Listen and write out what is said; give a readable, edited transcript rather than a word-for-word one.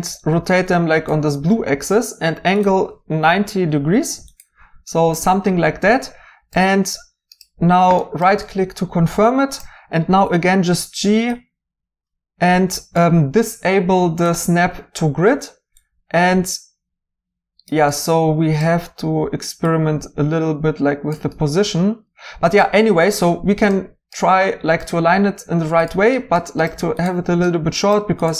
rotate them like on this blue axis and angle 90 degrees. So something like that. And now right click to confirm it. And now again just G and disable the snap to grid. And yeah, so we have to experiment a little bit like with the position. But yeah, anyway, so we can try like to align it in the right way, but like to have it a little bit short because